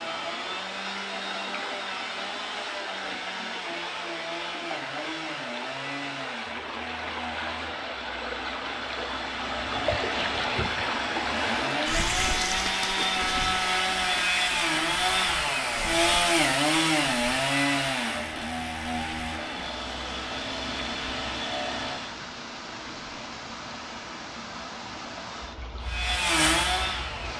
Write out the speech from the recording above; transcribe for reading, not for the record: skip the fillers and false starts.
(no speech)